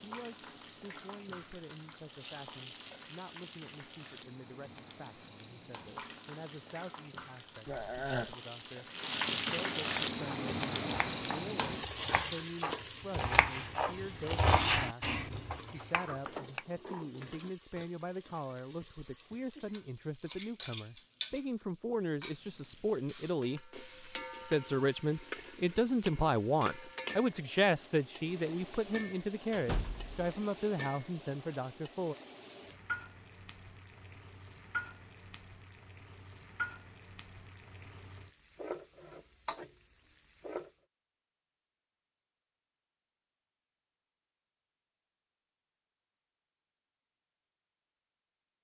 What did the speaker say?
He was, since one may put it in such a fashion, not looking at Miss Secret in the direct fact when he said this. "Then as a southeast aspect," said the doctor, "so does the sun look now. In a way, so means Brother, in a queer ghostly fashion." He sat up, and hefting the indignant spaniel by the collar, looked with a queer sudden interest at the newcomer. "Begging from foreigners is just a sport in Italy," said Sir Richmond. "It doesn't imply want." "I would suggest," said she, "that we put him into the carriage, drive him up to the house, and send for Dr. Fuller."